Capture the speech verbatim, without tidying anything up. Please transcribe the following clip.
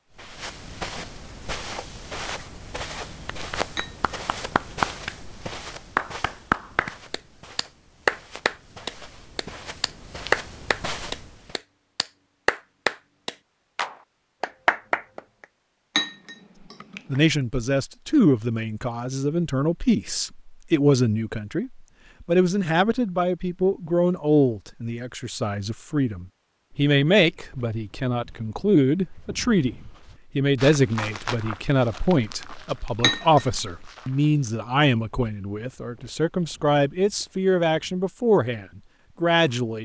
The nation possessed two of the main causes of internal peace. It was a new country, but it was inhabited by a people grown old in the exercise of freedom. He may make, but he cannot conclude, a treaty. He may designate, but he cannot appoint, a public officer. The means that I am acquainted with are to circumscribe its sphere of action beforehand, gradually